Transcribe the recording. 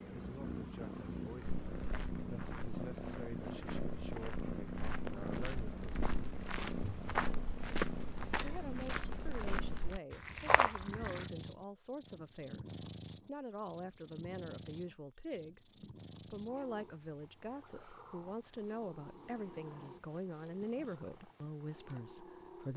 Sorts of affairs, not at all after the manner of the usual pig, but more like a village gossip who wants to know about everything that is going on in the neighborhood. Low whispers, for